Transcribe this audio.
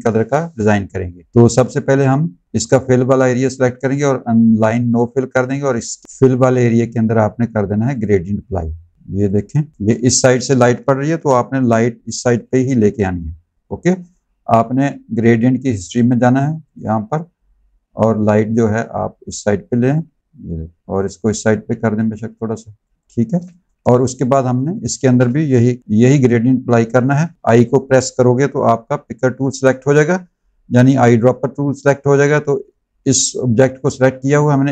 Colour का design करेंगे। तो सबसे पहले हम इसका फिल वाला एरिया सिलेक्ट करेंगे और लाइन नो फिल कर देंगे और इस फिल वाले एरिया के अंदर आपने कर देना है ग्रेडियंट अप्लाई। ये देखें, ये इस साइड से लाइट पड़ रही है तो आपने लाइट इस साइड पे ही लेके आनी है। ओके, आपने ग्रेडियंट की हिस्ट्री में जाना है यहाँ पर और लाइट जो है आप इस साइड पे लें और इसको इस साइड पे कर दें बेशक थोड़ा सा, ठीक है। और उसके बाद हमने इसके अंदर भी यही ग्रेडियंट अप्लाई करना है। आई को प्रेस करोगे तो आपका पिकर टूल सिलेक्ट हो जाएगा, यानी आई ड्रॉपर टूल सिलेक्ट हो जाएगा। तो इस ऑब्जेक्ट को सिलेक्ट किया हुआ हमने